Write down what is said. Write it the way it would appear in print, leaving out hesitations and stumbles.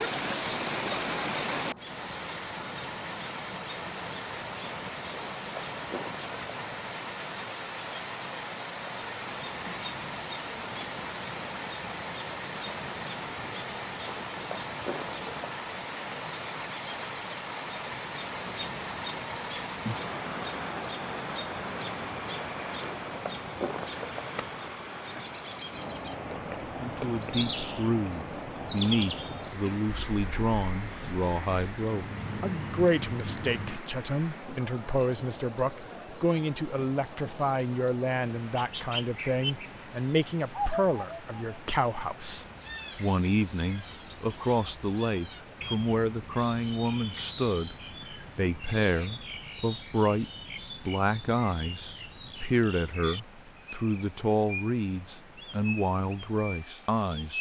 Into a deep groove beneath the loosely drawn rawhide rope. "A great mistake, Chetan," interposed Mr. Brooke, "going into electrifying your land and that kind of thing, and making a parlor of your cowhouse." One evening, across the lake from where the crying woman stood, a pair of bright black eyes peered at her through the tall reeds and wild rice. Eyes